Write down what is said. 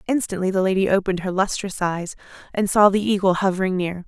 Instantly the lady opened her lustrous eyes and saw the eagle hovering near.